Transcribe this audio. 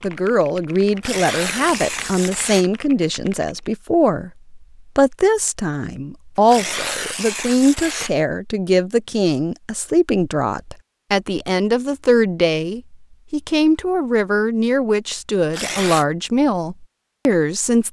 The girl agreed to let her have it on the same conditions as before. But this time, also, the queen took care to give the king a sleeping draught. At the end of the 3rd day, he came to a river near which stood a large mill. Since